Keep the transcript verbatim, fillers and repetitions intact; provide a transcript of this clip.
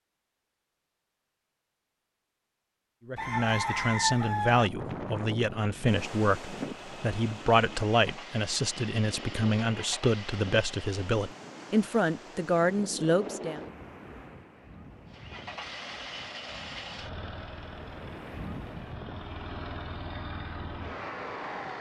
He recognized the transcendent value of the yet unfinished work, that he brought it to light and assisted in its becoming understood to the best of his ability. In front, the garden slopes down.